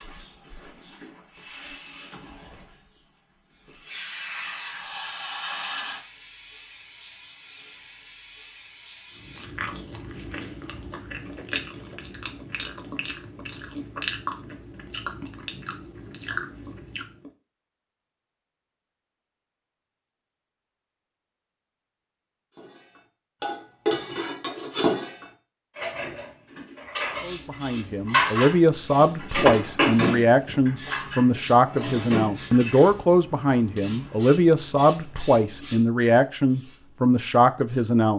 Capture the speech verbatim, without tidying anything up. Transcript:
Behind him, Olivia sobbed twice in the reaction from the shock of his announcement. When the door closed behind him, Olivia sobbed twice in the reaction from the shock of his announcement.